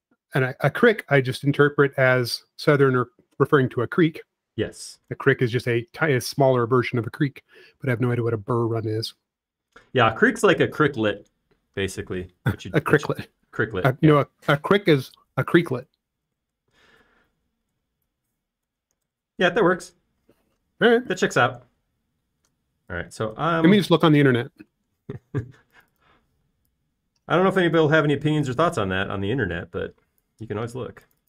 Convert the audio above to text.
And a crick, I just interpret as Southerner referring to a creek. Yes. A crick is just a smaller version of a creek, but I have no idea what a burr run is. Yeah, a creek's like a cricklet, basically. A cricklet. Cricklet. No, a crick is a creeklet. Yeah, that works. All right. That checks out. All right, so let me just look on the internet. I don't know if anybody will have any opinions or thoughts on that on the internet, but you can always look.